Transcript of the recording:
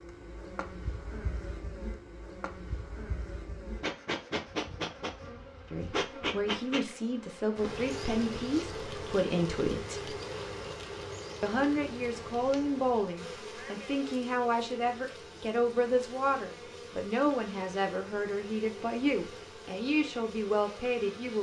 Where he received a silver 3-penny piece put into it. 100 years calling and bawling and thinking how I should ever get over this water, but no one has ever heard or heeded but you, and you shall be well paid if you will